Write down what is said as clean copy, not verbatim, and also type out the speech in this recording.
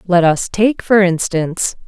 Let us take, for instance,